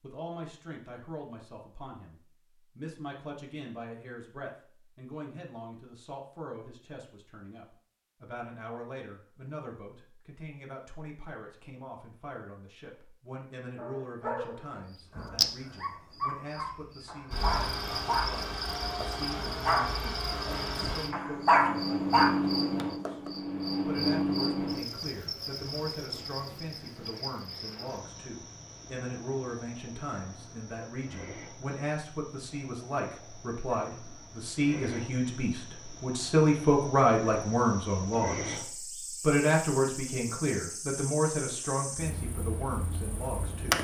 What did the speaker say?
With all my strength I hurled myself upon him, missed my clutch again by a hair's breadth, and going headlong into the salt furrow his chest was turning up. About an hour later, another boat, containing about 20 pirates, came off and fired on the ship. One eminent ruler of ancient times, in that region, when asked what the sea was but it afterwards became clear that the Moors had a strong fancy for the worms and logs too. Eminent ruler of ancient times, in that region, when asked what the sea was like, replied, "The sea is a huge beast, which silly folk ride like worms on logs." But it afterwards became clear that the Moors had a strong fancy for the worms and logs too.